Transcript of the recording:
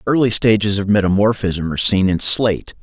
Early stages of metamorphism are seen in slate,